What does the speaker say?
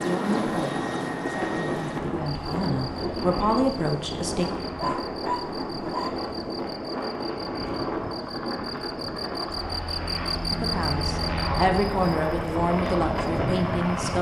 where Polly approached a stake. The palace, every corner of it warmed with the luxury of paintings,